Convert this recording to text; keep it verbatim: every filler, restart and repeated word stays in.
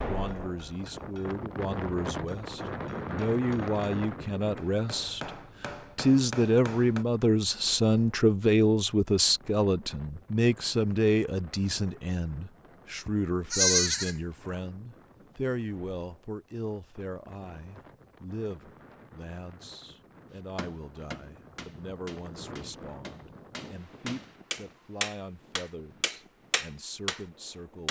Wanderers eastward, wanderers west, know you why you cannot rest? 'Tis that every mother's son Travails with a skeleton. Make some day a decent end, Shrewder fellows than your friend. Fare you well, for ill fare I. Live, lads, and I will die, but never once respond. And feet that fly on feathers, and serpent circle